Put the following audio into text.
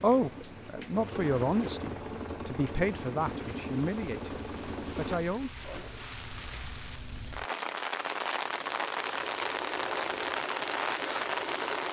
Oh, not for your honesty, to be paid for that which humiliated me, but I owe.